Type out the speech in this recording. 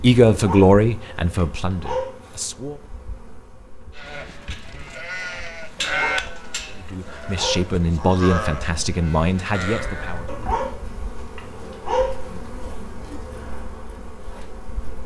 eager for glory and for plunder. A swarm misshapen in body and fantastic in mind, had yet the power